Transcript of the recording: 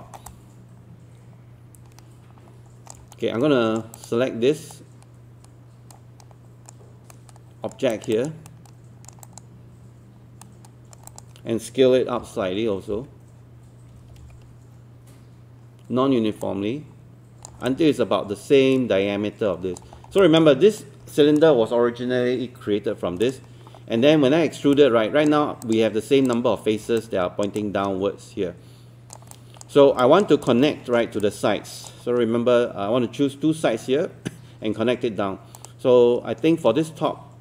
Okay, I'm gonna select this object here and scale it up slightly also, non-uniformly, until it's about the same diameter of this. So remember, this cylinder was originally created from this, and then when I extrude it, right now we have the same number of faces that are pointing downwards here. So I want to connect right to the sides. So remember, I want to choose two sides here and connect it down. So I think for this top